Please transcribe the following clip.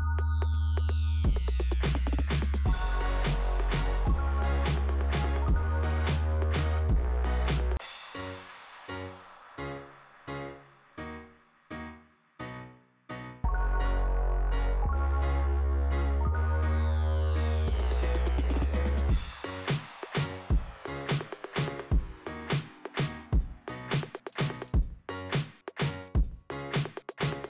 (no speech)